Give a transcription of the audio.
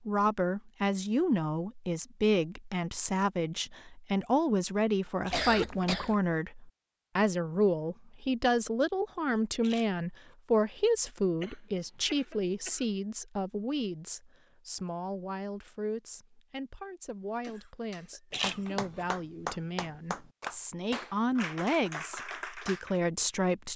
Robber, as you know, is big and savage and always ready for a fight when cornered. As a rule, he does little harm to man, for his food is chiefly seeds of weeds, small wild fruits, and parts of wild plants of no value to man. "Snake on legs," declared Striped